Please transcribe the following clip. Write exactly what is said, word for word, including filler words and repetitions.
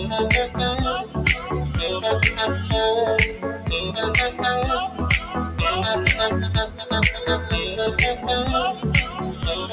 (no speech)